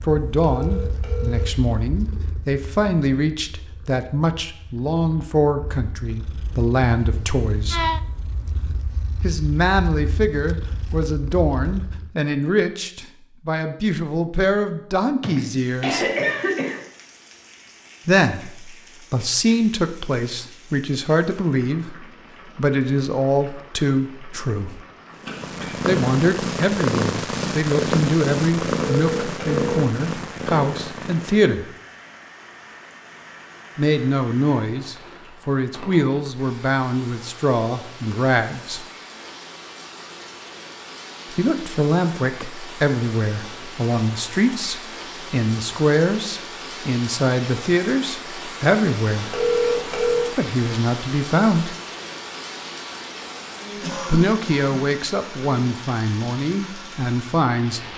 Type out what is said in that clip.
For dawn the next morning they finally reached that much longed for country, the land of toys. His manly figure was adorned and enriched by a beautiful pair of donkey's ears. Then a scene took place which is hard to believe, but it is all too true. They wandered everywhere. They looked into every nook and corner, house and theater. Made no noise, for its wheels were bound with straw and rags. He looked for Lampwick everywhere, along the streets, in the squares, inside the theaters, everywhere. But he was not to be found. Pinocchio wakes up one fine morning and finds